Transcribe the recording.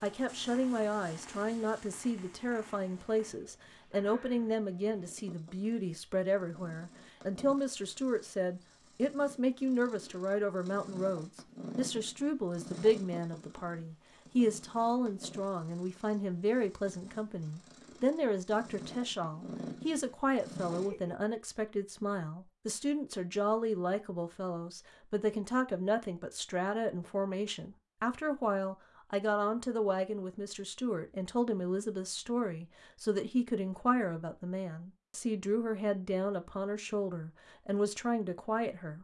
I kept shutting my eyes, trying not to see the terrifying places, and opening them again to see the beauty spread everywhere, until Mr. Stewart said, "It must make you nervous to ride over mountain roads." Mr. Struble is the big man of the party. He is tall and strong, and we find him very pleasant company. Then there is Dr. Teschall. He is a quiet fellow with an unexpected smile. The students are jolly, likable fellows, but they can talk of nothing but strata and formation. After a while, I got on to the wagon with Mr. Stewart and told him Elizabeth's story so that he could inquire about the man. She drew her head down upon her shoulder and was trying to quiet her.